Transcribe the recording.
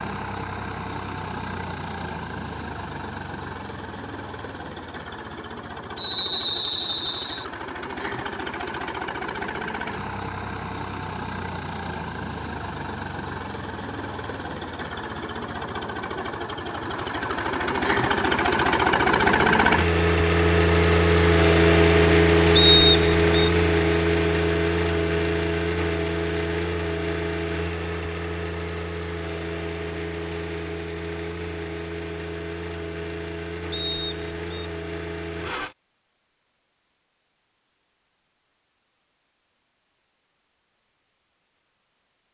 (no speech)